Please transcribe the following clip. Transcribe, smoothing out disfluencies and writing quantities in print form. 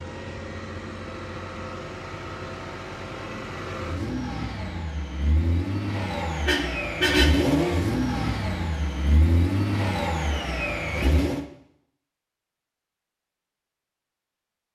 (no speech)